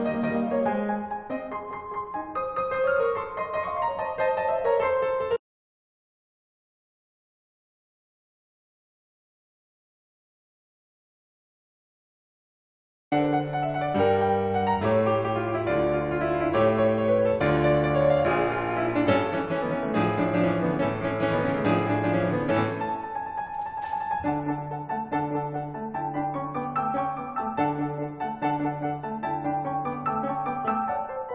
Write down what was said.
(no speech)